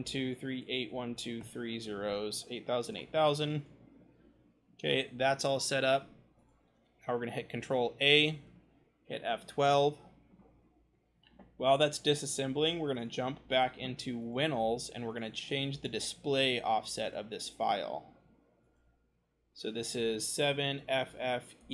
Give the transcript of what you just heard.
2, 3, 8, 1, 2, 3 zeros, 8,000, 8,000. Okay, that's all set up. Now we're going to hit Control A, hit F12. While that's disassembling, we're going to jump back into Winels and we're going to change the display offset of this file. So this is 7FFE.